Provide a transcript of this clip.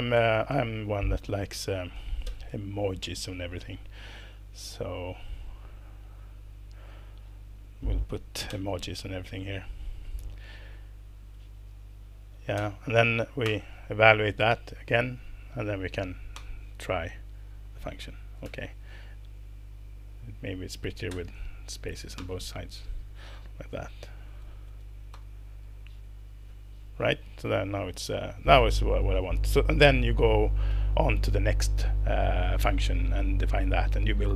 I'm one that likes emojis and everything, so we'll put emojis and everything here. Yeah, and then we evaluate that again, and then we can try the function. Okay, maybe it's prettier with spaces on both sides like that, right? So then now it's what I want. So and then you go on to the next function and define that, and you build